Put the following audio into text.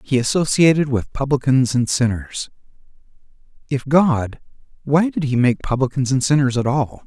He associated with publicans and sinners. If God, why did he make publicans and sinners at all?